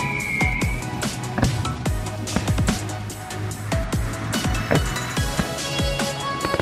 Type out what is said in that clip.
(no speech)